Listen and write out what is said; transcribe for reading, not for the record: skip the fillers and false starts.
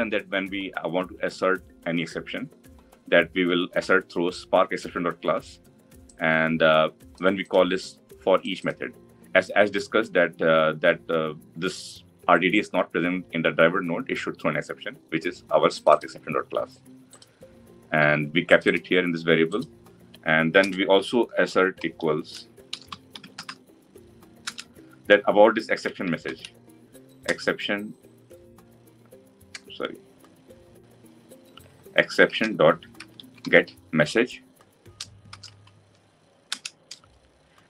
and that when we want to assert any exception, that we will assert through Spark exception.class, and when we call this for each method, as discussed, that this RDD is not present in the driver node, it should throw an exception, which is our Spark exception.class, and we capture it here in this variable, and then we also assert equals that about this exception message, exception dot get message,